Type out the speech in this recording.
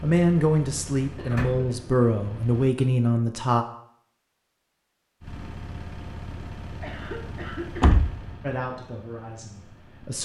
A man going to sleep in a mole's burrow and awakening on the top. Right out to the horizon.